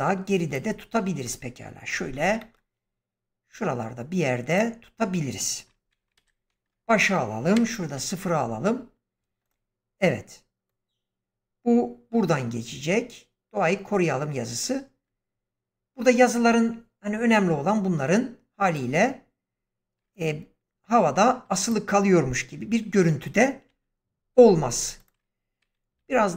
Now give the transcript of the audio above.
Daha geride de tutabiliriz pekala. Şöyle şuralarda bir yerde tutabiliriz. Başa alalım. Şurada 0'ı alalım. Evet. Bu buradan geçecek. Doğayı koruyalım yazısı. Burada yazıların hani önemli olan bunların haliyle havada asılı kalıyormuş gibi bir görüntüde olmaz. Biraz